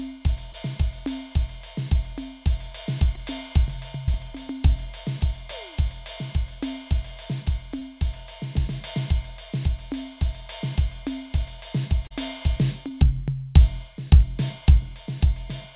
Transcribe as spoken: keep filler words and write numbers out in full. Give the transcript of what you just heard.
(no speech)